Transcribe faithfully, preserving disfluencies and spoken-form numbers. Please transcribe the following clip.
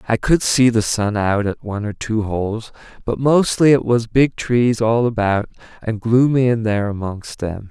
I could see the sun out at one or two holes, but mostly it was big trees all about, and gloomy in there amongst them.